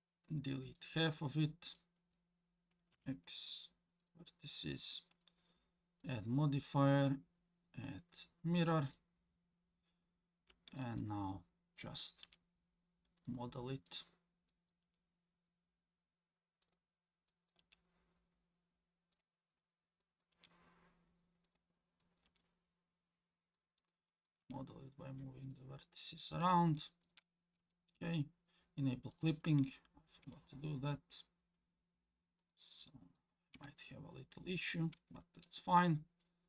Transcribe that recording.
delete half of it, X vertices, add modifier, add mirror, and now just model it. Model it by moving the vertices around. Okay, enable clipping. I forgot to do that, so I might have a little issue, but that's fine.